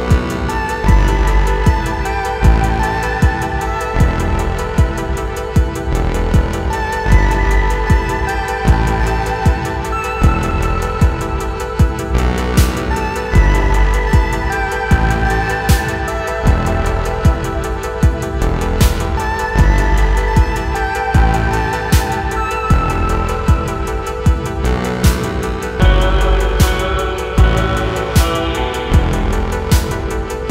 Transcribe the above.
(no speech)